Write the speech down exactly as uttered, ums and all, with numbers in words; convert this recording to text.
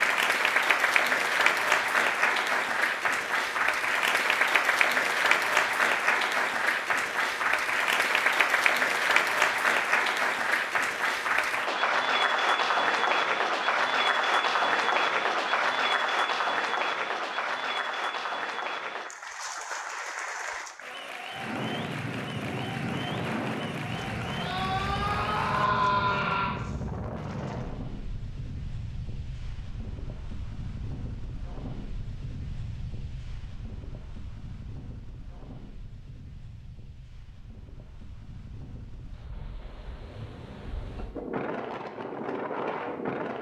(no speech)